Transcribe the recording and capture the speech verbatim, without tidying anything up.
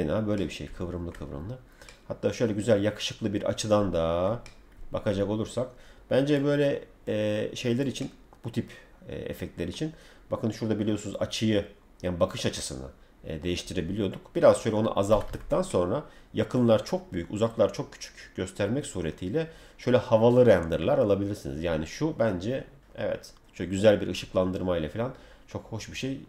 Böyle bir şey, kıvrımlı kıvrımlı. Hatta şöyle güzel yakışıklı bir açıdan da bakacak olursak bence böyle e, şeyler için, bu tip e, efektler için, bakın şurada biliyorsunuz açıyı, yani bakış açısını e, değiştirebiliyorduk. Biraz şöyle onu azalttıktan sonra yakınlar çok büyük, uzaklar çok küçük göstermek suretiyle şöyle havalı renderlar alabilirsiniz. Yani şu bence evet, şöyle güzel bir ışıklandırma ile falan çok hoş bir şey